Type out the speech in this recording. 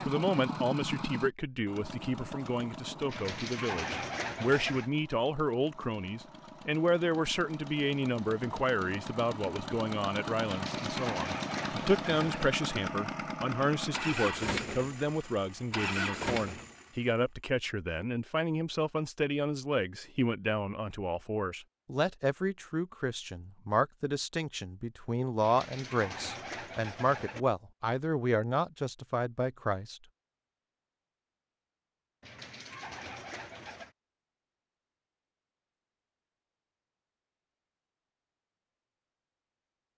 For the moment, all Mr. Tebrick could do was to keep her from going into Stokoe to the village, where she would meet all her old cronies, and where there were certain to be any number of inquiries about what was going on at Rylands and so on. He took down his precious hamper, unharnessed his 2 horses, covered them with rugs, and gave them their corn. He got up to catch her then, and finding himself unsteady on his legs, he went down onto all 4s. Let every true Christian mark the distinction between law and grace, and mark it well. Either we are not justified by Christ,